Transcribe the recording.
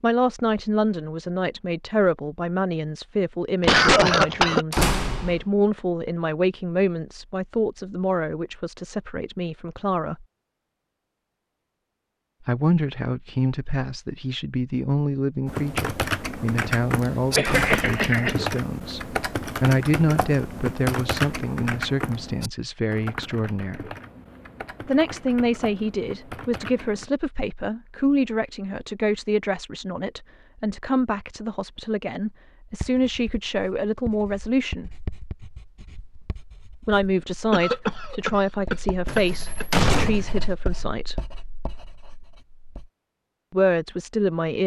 My last night in London was a night made terrible by Mannion's fearful image in all my dreams, made mournful in my waking moments by thoughts of the morrow which was to separate me from Clara. I wondered how it came to pass that he should be the only living creature in a town where all the people were turned to stones, and I did not doubt but there was something in the circumstances very extraordinary. The next thing they say he did was to give her a slip of paper, coolly directing her to go to the address written on it, and to come back to the hospital again as soon as she could show a little more resolution. When I moved aside to try if I could see her face, the trees hid her from sight. Words were still in my ear.